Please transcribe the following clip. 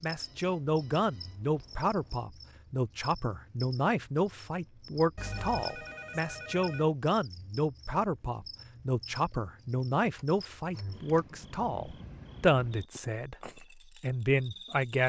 Masked Joe, no gun, no powder pop, no chopper, no knife, no fight works tall. Masked Joe, no gun, no powder pop, no chopper, no knife, no fight works tall. Stunned, it said. And then, I guess,